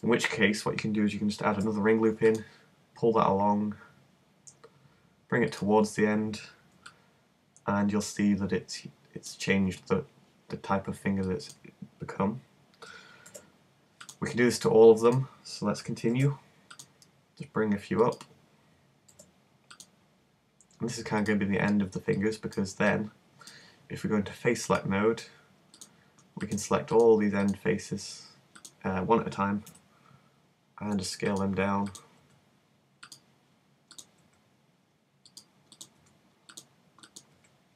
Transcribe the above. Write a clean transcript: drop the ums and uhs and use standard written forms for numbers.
In which case what you can do is you can just add another ring loop in, pull that along, bring it towards the end, and you'll see that it's changed the type of finger that it's become. We can do this to all of them, so let's continue. Just bring a few up. And this is kind of going to be the end of the fingers, because then if we go into face select mode, we can select all these end faces one at a time and just scale them down.